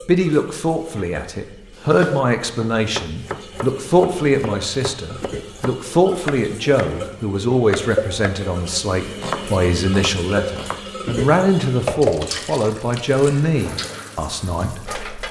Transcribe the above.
Biddy looked thoughtfully at it, heard my explanation, looked thoughtfully at my sister, looked thoughtfully at Joe, who was always represented on the slate by his initial letter, and ran into the forge, followed by Joe and me. Last night,